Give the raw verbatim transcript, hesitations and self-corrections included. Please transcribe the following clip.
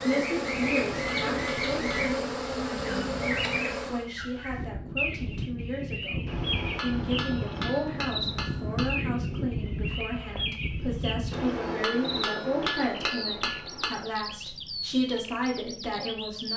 when she had that quilting two years ago. In getting the whole house a thorough house cleaning beforehand, possessed of a very level head in it, at last she decided that it was